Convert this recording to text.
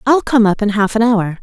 I'll come up in half an hour.